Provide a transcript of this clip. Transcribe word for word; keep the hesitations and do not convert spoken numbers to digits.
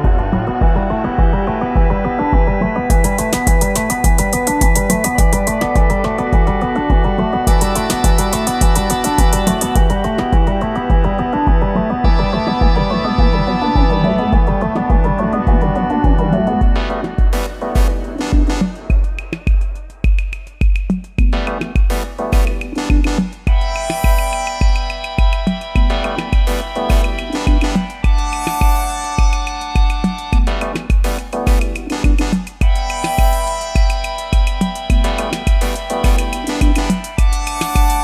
(no speech)